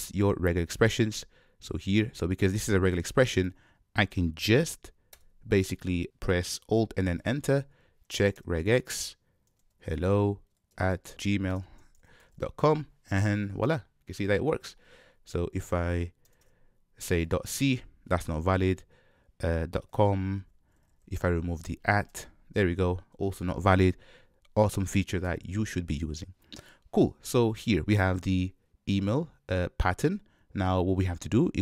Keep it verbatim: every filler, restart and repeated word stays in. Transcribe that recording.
your regular expressions. So here, so because this is a regular expression, I can just basically press Alt and then enter, check regex, hello at gmail dot com, and voila, you can see that it works. So if I say .c, that's not valid, uh, .com, if I remove the at, there we go, also not valid. Awesome feature that you should be using. Cool. So here we have the email uh, pattern. Now what we have to do is